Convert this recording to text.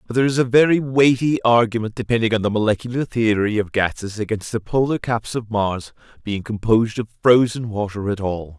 There is a very weighty argument depending on the molecular theory of gases against the polar caps of Mars being composed of frozen water at all.